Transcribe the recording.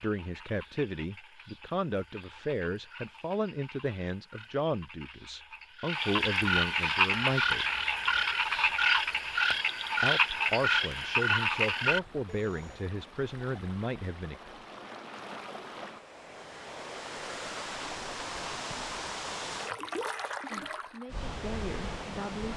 During his captivity, the conduct of affairs had fallen into the hands of John Ducas, uncle of the young Emperor Michael. Alp Arslan showed himself more forbearing to his prisoner than might have been expected. Make it better,